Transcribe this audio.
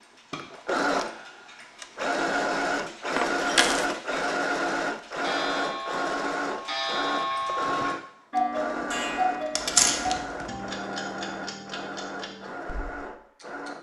(no speech)